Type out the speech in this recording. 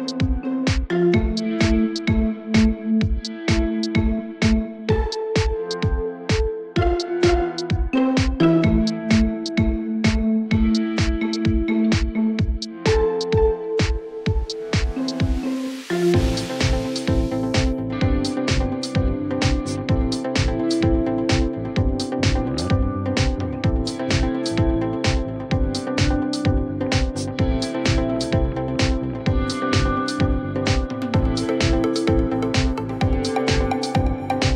(no speech)